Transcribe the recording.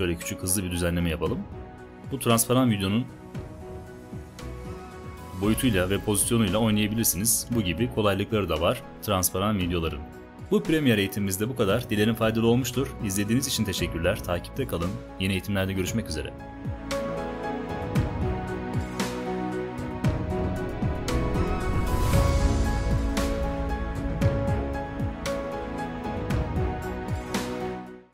Şöyle küçük hızlı bir düzenleme yapalım. Bu transparan videonun boyutuyla ve pozisyonuyla oynayabilirsiniz. Bu gibi kolaylıkları da var transparan videoların. Bu Premiere eğitimimizde bu kadar. Dilerim faydalı olmuştur. İzlediğiniz için teşekkürler. Takipte kalın. Yeni eğitimlerde görüşmek üzere.